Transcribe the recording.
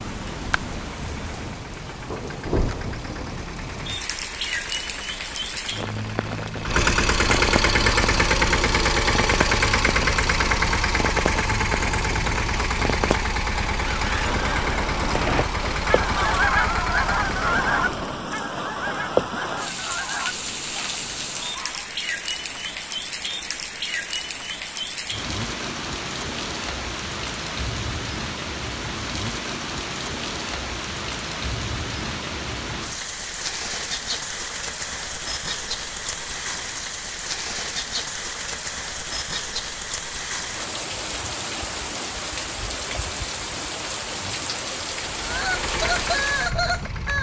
(no speech)